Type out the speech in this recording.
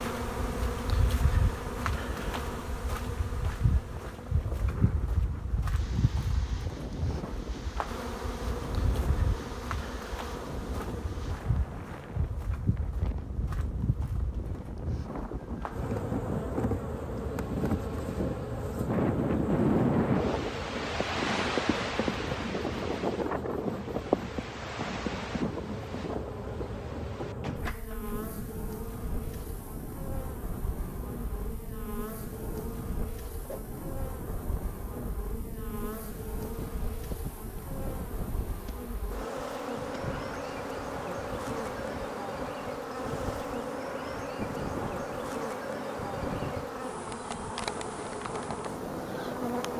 (no speech)